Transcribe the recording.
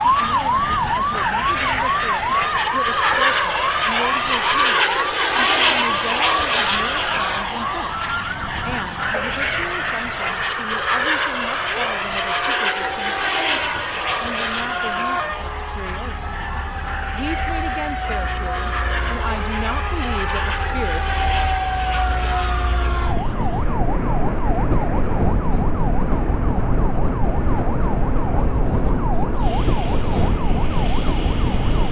and realized that he had never been before. It was sparkling and ready for his use. He saw Magellan had more stars than planets, and the habitual assumption to view everything much better than other people became cruelty when he now believed in his superiority. We prayed against their appearance, and I do not believe that the spirit